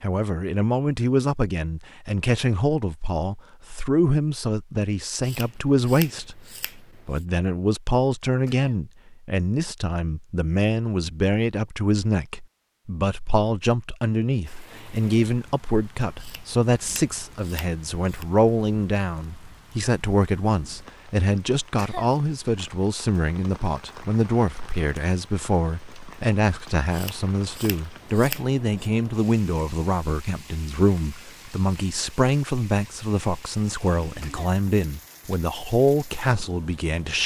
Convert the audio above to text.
However, in a moment he was up again, and catching hold of Paul, threw him so that he sank up to his waist. But then it was Paul's turn again, and this time the man was buried up to his neck. But Paul jumped underneath, and gave an upward cut, so that 6 of the heads went rolling down. He set to work at once, and had just got all his vegetables simmering in the pot, when the dwarf appeared as before, and asked to have some of the stew. Directly they came to the window of the robber captain's room, the monkey sprang from the backs of the fox and the squirrel and climbed in, when the whole castle began to